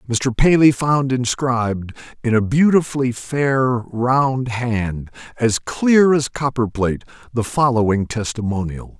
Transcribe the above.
Mr. Paley found inscribed in a beautifully fair round hand, as clear as copperplate, the following testimonial.